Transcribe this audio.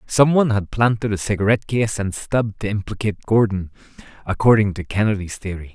Someone had planted a cigarette case and stubbed to implicate Gordon, according to Kennedy's theory.